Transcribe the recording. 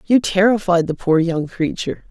You terrified the poor young creature.